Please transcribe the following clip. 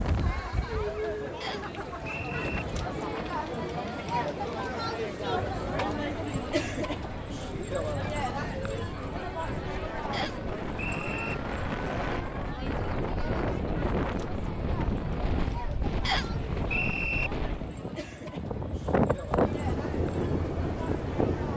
(no speech)